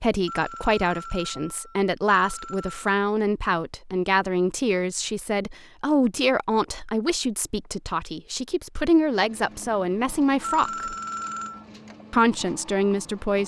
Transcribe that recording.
Hetty got quite out of patience, and at last, with a frown and pout and gathering tears, she said, "Oh, dear aunt, I wish you'd speak to Totty. She keeps putting her legs up so and messing my frock." Conscience, during Mr. Poy's